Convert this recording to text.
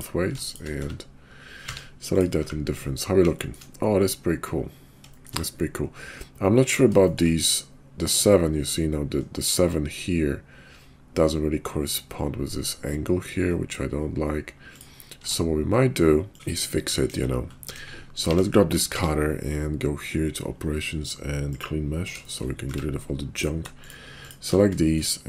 both ways and select that indifference. How are we looking? Oh, that's pretty cool. That's pretty cool. I'm not sure about these, the 7 you see now, the 7 here doesn't really correspond with this angle here, which I don't like. So what we might do is fix it, you know. So let's grab this cutter and go here to operations and clean mesh, so we can get rid of all the junk. Select these